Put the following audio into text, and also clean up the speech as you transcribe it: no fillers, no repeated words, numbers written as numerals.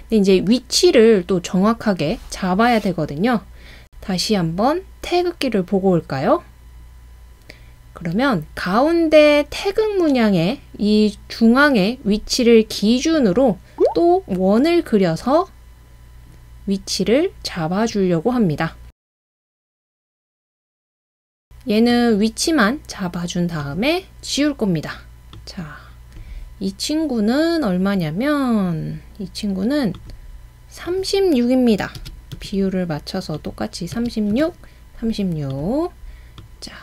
근데 이제 위치를 또 정확하게 잡아야 되거든요. 다시 한번 태극기를 보고 올까요? 그러면 가운데 태극 문양의 이 중앙의 위치를 기준으로 또 원을 그려서 위치를 잡아주려고 합니다. 얘는 위치만 잡아준 다음에 지울 겁니다. 자, 이 친구는 얼마냐면 이 친구는 36입니다. 비율을 맞춰서 똑같이 36, 36. 자,